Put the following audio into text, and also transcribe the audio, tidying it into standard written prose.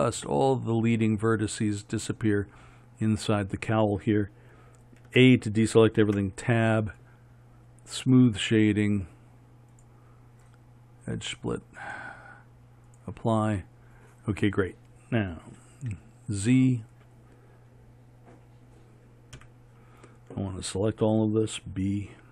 all of the leading vertices disappear inside the cowl here. A to deselect everything, tab, smooth shading, edge split, apply. Okay, great. Now, Z. I want to select all of this, B,